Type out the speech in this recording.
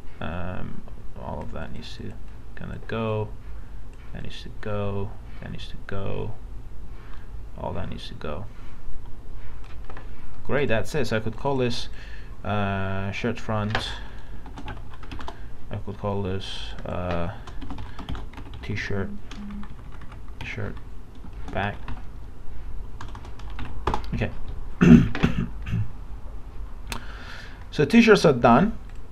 all of that needs to kind of go, that needs to go, that needs to go, all that needs to go. Great, that's it. So I could call this shirt front, I could call this t-shirt, shirt back. Okay. So t-shirts are done.